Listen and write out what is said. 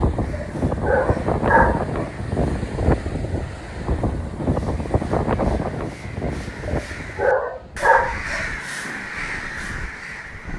(no speech)